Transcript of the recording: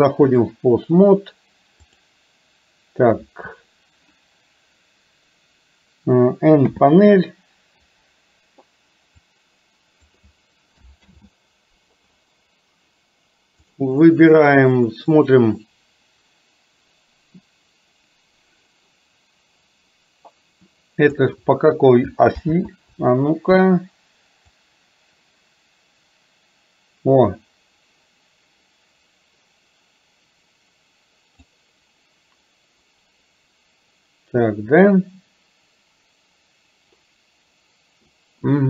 Заходим в постмод. Так. N-панель. Выбираем, смотрим. Это по какой оси? А ну-ка. О. Так, да.